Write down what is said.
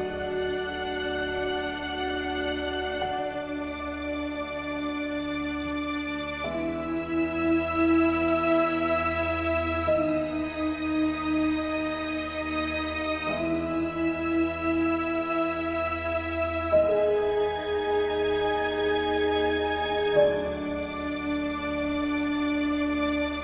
(no speech)